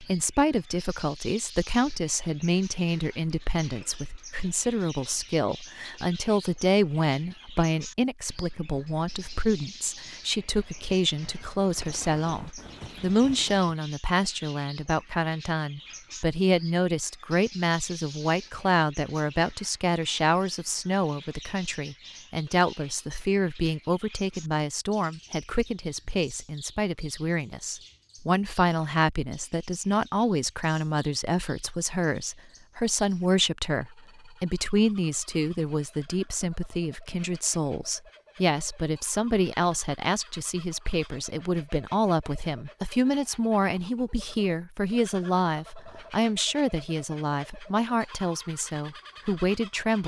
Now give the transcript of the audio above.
In spite of difficulties, the Countess had maintained her independence with considerable skill until the day when, by an inexplicable want of prudence, she took occasion to close her salon. The moon shone on the pasture land about Carentan, but he had noticed great masses of white cloud that were about to scatter showers of snow over the country, and doubtless the fear of being overtaken by a storm had quickened his pace in spite of his weariness. One final happiness that does not always crown a mother's efforts was hers. Her son worshipped her, and between these two there was the deep sympathy of kindred souls. Yes, but if somebody else had asked to see his papers, it would have been all up with him. A few minutes more and he will be here, for he is alive. I am sure that he is alive. My heart tells me so. Who waited trembled.